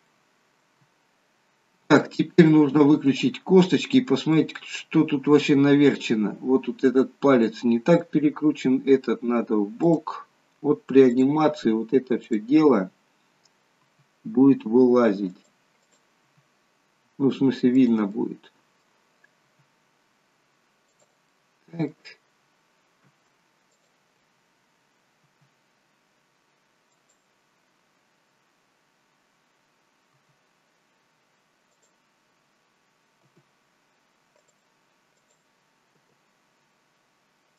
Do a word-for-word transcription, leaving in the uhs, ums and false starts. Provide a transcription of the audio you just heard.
Так, теперь нужно выключить косточки и посмотреть, что тут вообще наверчено. Вот тут этот палец не так перекручен, этот надо в бок. Вот при анимации вот это все дело будет вылазить. Ну, в смысле, видно будет. Так.